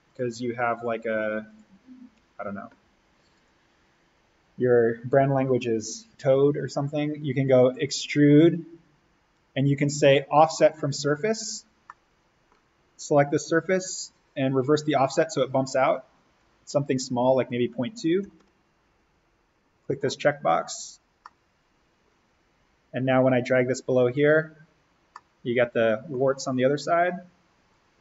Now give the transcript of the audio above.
because you have like a, I don't know, your brand language is Toad or something. You can go extrude, and you can say offset from surface. Select the surface and reverse the offset so it bumps out. Something small, like maybe 0.2. Click this checkbox. And now when I drag this below here, you got the warts on the other side.